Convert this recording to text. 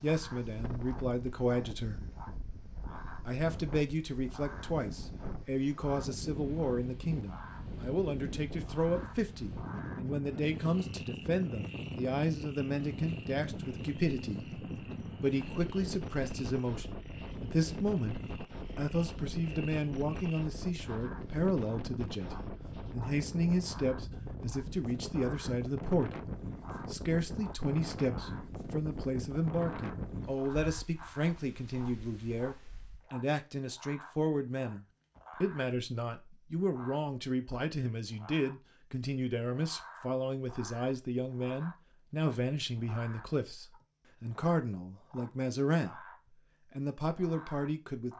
"Yes, madame," replied the coadjutor. "I have to beg you to reflect twice ere you cause a civil war in the kingdom. I will undertake to throw up 50, and when the day comes to defend them—" The eyes of the mendicant dashed with cupidity, but he quickly suppressed his emotion. At this moment Athos perceived a man walking on the seashore parallel to the jetty, and hastening his steps as if to reach the other side of the port, scarcely 20 steps from the place of embarking. "Oh, let us speak frankly," continued Louvieres, "and act in a straightforward manner." "It matters not. You were wrong to reply to him as you did," continued Aramis, following with his eyes the young man, now vanishing behind the cliffs. And Cardinal, like Mazarin, and the popular party could with